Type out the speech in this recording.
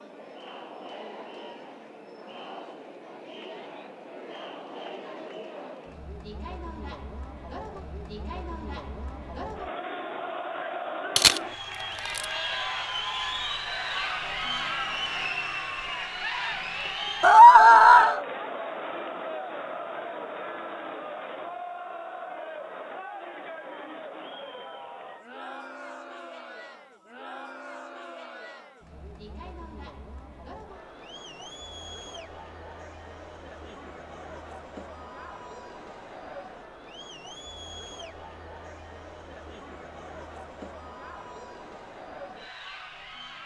(no speech)